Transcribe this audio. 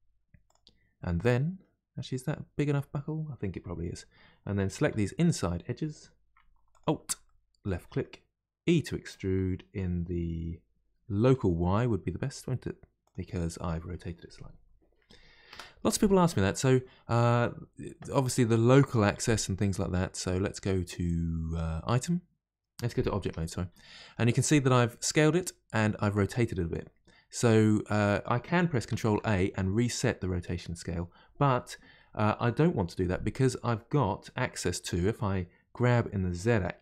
And then, actually, is that a big enough buckle? I think it probably is. And then select these inside edges, Alt, left click, E to extrude in the local Y would be the best, won't it? Because I've rotated it slightly. Lots of people ask me that, so obviously the local access and things like that, so let's go to Item, let's go to Object Mode, sorry. And you can see that I've scaled it and I've rotated it a bit. So I can press Ctrl-A and reset the rotation scale, but I don't want to do that because I've got access to, if I grab in the Z